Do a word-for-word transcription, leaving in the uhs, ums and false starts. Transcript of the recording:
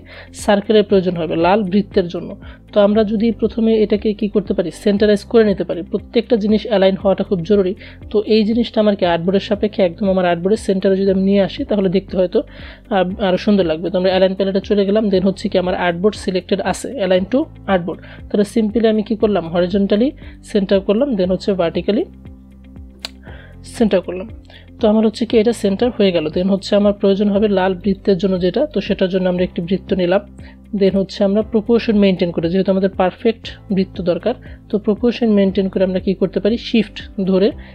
সার্কেলের প্রয়োজন হবে, লাল বৃত্তের জন্য। তো আমরা যদি প্রথমে এটাকে কি করতে পারি, সেন্টারাইজ করে নিতে পারি। প্রত্যেকটা জিনিস অ্যালাইন হওয়াটা খুব জরুরি। তো এই জিনিসটা আমার কি আর্টবোর্ডের সাপেক্ষে একদম আমার আর্টবোর্ডের সেন্টারে যদি আমি নিয়ে আসি তাহলে দেখতে হয়তো আরও সুন্দর লাগবে। তো আমরা অ্যালাইন প্যালেটে চলে গেলাম, দেন হচ্ছে কি আমার আর্টবোর্ড সিলেক্টেড আছে, অ্যালাইন টু আর্টবোর্ড। তাহলে সিম্পলি আমি কি করলাম, হরিজন্টালি সেন্টার করলাম, দেন হচ্ছে ভার্টিক্যালি সেন্টার করলাম। তো আমার হচ্ছে কি এটা সেন্টার হয়ে গেল। দেন হচ্ছে আমার প্রয়োজন হবে লাল বৃত্তের জন্য যেটা, তো সেটার জন্য আমরা একটি বৃত্ত নিলাম। দেন হচ্ছে আমরা প্রপোর্শন মেনটেন করে, যেহেতু আমাদের পারফেক্ট বৃত্ত দরকার, তো প্রপোর্শন মেনটেন করে আমরা কি করতে পারি, শিফট ধরে